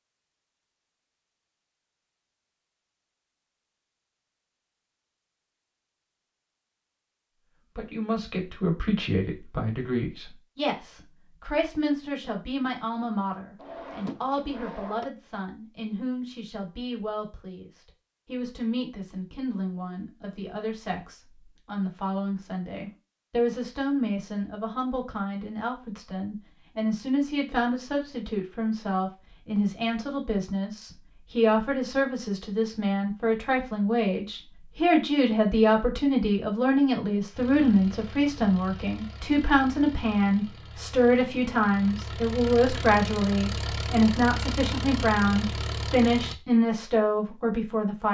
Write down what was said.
But you must get to appreciate it by degrees. Yes, Christminster shall be my alma mater, and I'll be her beloved son, in whom she shall be well pleased. He was to meet this enkindling one of the other sex on the following Sunday. There was a stone mason of a humble kind in Alfredston, and as soon as he had found a substitute for himself in his aunt's little business, he offered his services to this man for a trifling wage. Here Jude had the opportunity of learning at least the rudiments of freestone working. 2 pounds in a pan, stir it a few times, it will roast gradually, and if not sufficiently brown, finish in this stove or before the fire.